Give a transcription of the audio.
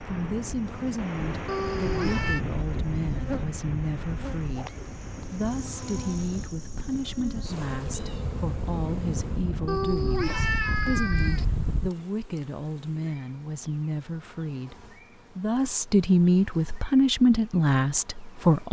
From this imprisonment, the wicked old man was never freed. Thus did he meet with punishment at last for all his evil doings. Imprisonment, the wicked old man was never freed. Thus did he meet with punishment at last for